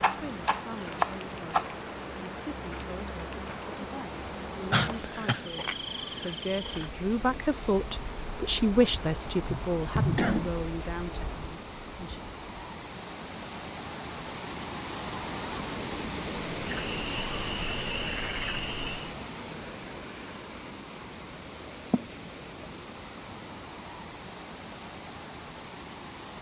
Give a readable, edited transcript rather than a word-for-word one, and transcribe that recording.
对的，当然Sissy told her to put away, and letting Fifield so Gertie drew back her foot, but she wished their stupid ball hadn't gone rolling down to him, and she